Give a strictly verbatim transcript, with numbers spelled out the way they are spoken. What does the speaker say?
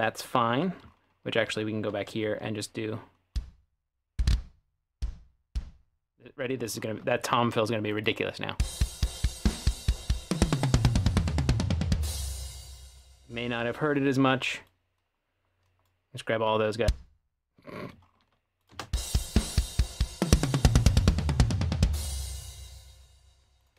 that's fine, which actually we can go back here and just do. Ready? This is gonna, that tom fill is gonna be ridiculous now. May not have heard it as much. Let's grab all those guys.